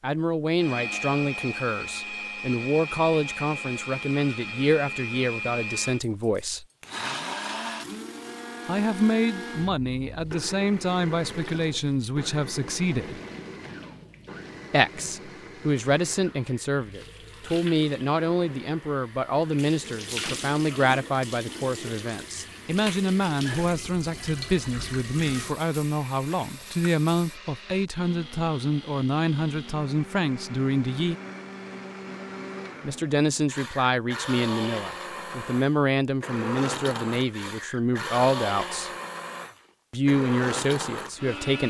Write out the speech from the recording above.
Admiral Wainwright strongly concurs, and the War College Conference recommended it year after year without a dissenting voice. I have made money at the same time by speculations which have succeeded. X, who is reticent and conservative, told me that not only the Emperor but all the ministers were profoundly gratified by the course of events. Imagine a man who has transacted business with me for I don't know how long, to the amount of 800,000 or 900,000 francs during the year. Mr. Dennison's reply reached me in Manila, with a memorandum from the Minister of the Navy which removed all doubts. You and your associates who have taken